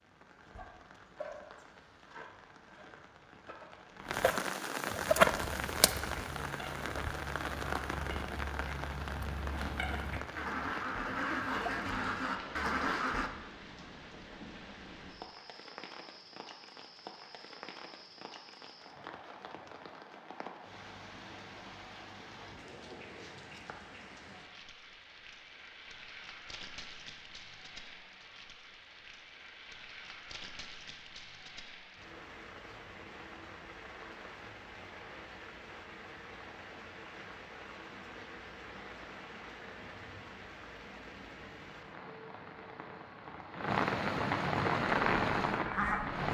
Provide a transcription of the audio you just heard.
(no speech)